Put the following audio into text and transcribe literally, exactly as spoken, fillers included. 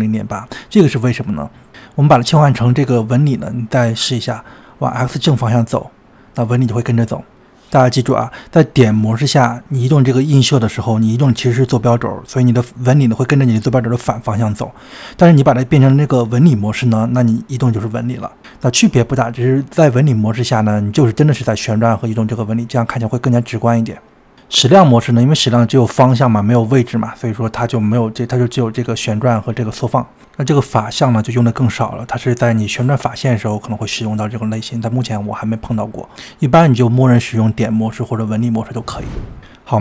零点八，这个是为什么呢？我们把它切换成这个纹理呢，你再试一下，往 x 正方向走，那纹理就会跟着走。大家记住啊，在点模式下，你移动这个映射的时候，你移动其实是坐标轴，所以你的纹理呢会跟着你的坐标轴的反方向走。但是你把它变成那个纹理模式呢，那你移动就是纹理了。那区别不大，只是在纹理模式下呢，你就是真的是在旋转和移动这个纹理，这样看起来会更加直观一点。矢量模式呢，因为矢量只有方向嘛，没有位置嘛，所以说它就没有这，它就只有这个旋转和这个缩放。那这个法相呢就用的更少了，它是在你旋转法线的时候可能会使用到这种类型，但目前我还没碰到过。一般你就默认使用点模式或者纹理模式就可以。